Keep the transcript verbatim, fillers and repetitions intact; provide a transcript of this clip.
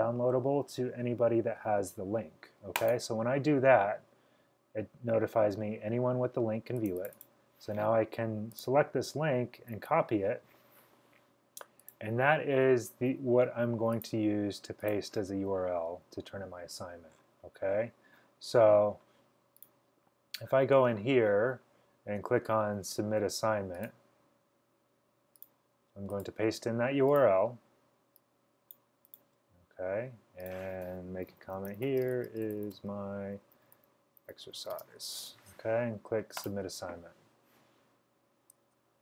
downloadable to anybody that has the link. Okay, so when I do that, it notifies me anyone with the link can view it. So now I can select this link and copy it, and that is the what I'm going to use to paste as a U R L to turn in my assignment. Okay, so if I go in here and click on Submit Assignment, I'm going to paste in that U R L. Okay, and make a comment. Here is my exercise. Okay, and click Submit Assignment.